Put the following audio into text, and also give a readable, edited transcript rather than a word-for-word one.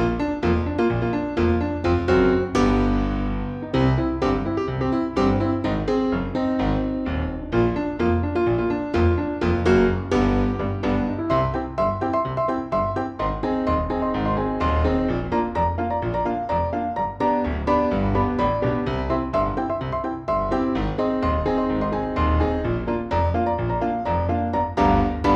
(no speech)